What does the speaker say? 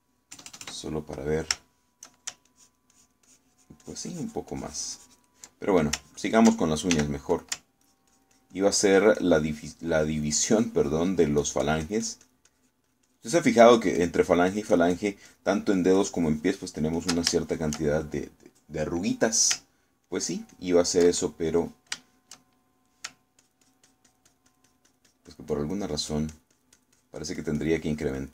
solo para ver, pues sí, un poco más. Pero bueno, sigamos con las uñas mejor. Iba a ser la división, perdón, de los falanges. ¿Usted se ha fijado que entre falange y falange, tanto en dedos como en pies, pues tenemos una cierta cantidad de arruguitas? Pues sí, iba a ser eso, pero pues que por alguna razón parece que tendría que incrementar